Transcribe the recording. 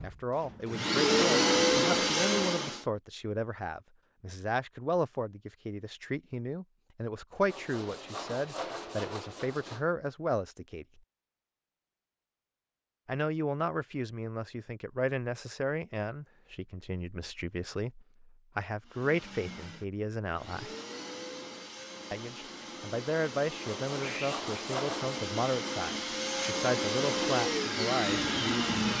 After all, it was a great joy, perhaps the only one of the sort that she would ever have. Mrs. Ashe could well afford to give Katy this treat, he knew, and it was quite true what she said, that it was a favor to her as well as to Katy. "I know you will not refuse me unless you think it right and necessary, Anne," she continued mischievously. "I have great faith in Katy as an ally." And by their advice she had limited herself to a table trunk of moderate size, besides a little flat glide used